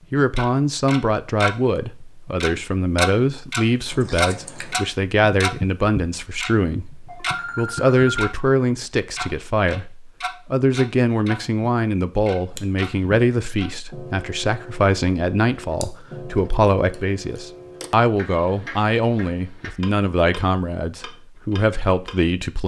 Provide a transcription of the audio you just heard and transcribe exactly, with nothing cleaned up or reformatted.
Hereupon some brought dried wood, others from the meadows, leaves for beds, which they gathered in abundance for strewing, whilst others were twirling sticks to get fire. Others again were mixing wine in the bowl and making ready the feast, after sacrificing at nightfall to Apollo Ecbasius. I will go, I only, with none of thy comrades, who have helped thee to